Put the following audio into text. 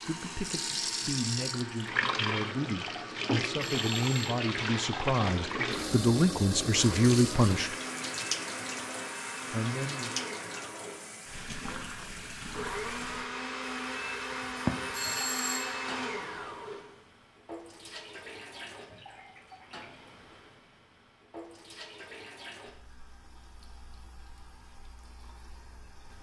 Did the picket be negligent in their duty and suffer the main body to be surprised, the delinquents are severely punished. And then